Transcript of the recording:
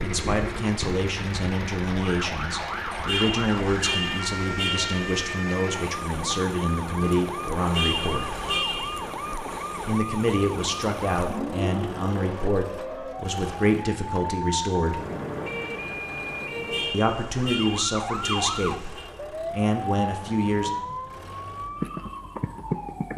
In spite of cancellations and interlineations, the original words can easily be distinguished from those which were inserted in the committee or on the report. In the committee it was struck out, and, on the report, was with great difficulty restored. The opportunity was suffered to escape, and when a few years